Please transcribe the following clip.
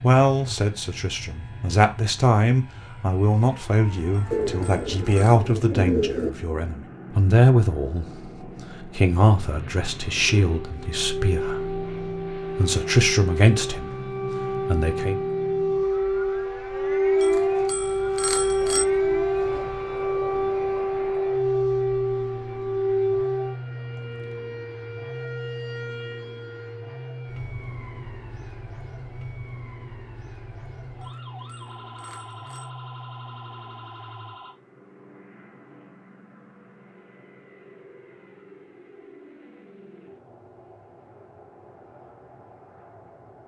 Well, said Sir Tristram, as at this time I will not fail you till that ye be out of the danger of your enemy. And therewithal King Arthur dressed his shield and his spear, and Sir Tristram against him, and they came.